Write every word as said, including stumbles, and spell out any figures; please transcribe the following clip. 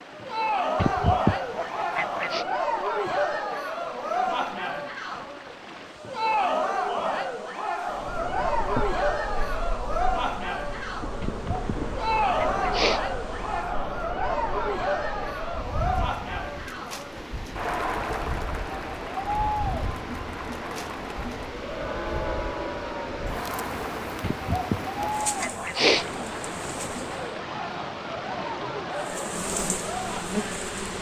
(no speech)